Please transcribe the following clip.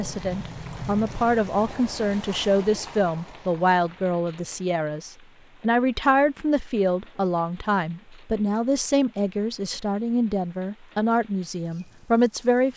precedent on the part of all concerned to show this film, The Wild Girl of the Sierras, and I retired from the field a long time. But now this same Eggers is starting in Denver an art museum from its very